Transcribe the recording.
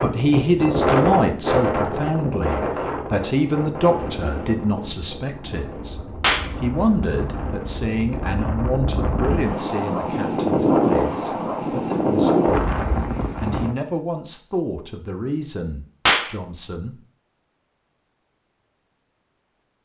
but he hid his delight so profoundly that even the doctor did not suspect it. He wondered at seeing an unwanted brilliancy in the captain's eyes, but that was all, and he never once thought of the reason. Johnson.